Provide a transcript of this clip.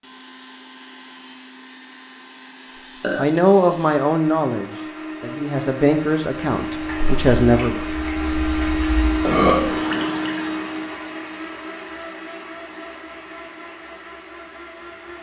I know of my own knowledge that he has a banker's account which has never...